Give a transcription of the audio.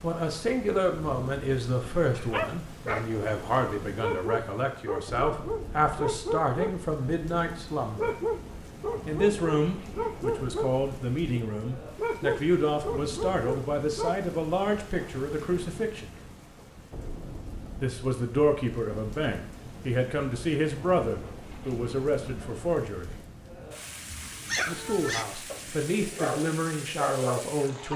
When a singular moment is the first one, when you have hardly begun to recollect yourself after starting from midnight slumber. In this room, which was called the meeting room, Nekhlyudov was startled by the sight of a large picture of the crucifixion. This was the doorkeeper of a bank. He had come to see his brother, who was arrested for forgery. The schoolhouse, beneath the glimmering shadow of old trees.